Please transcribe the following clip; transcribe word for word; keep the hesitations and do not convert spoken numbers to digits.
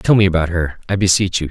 Tell me about her, I beseech you.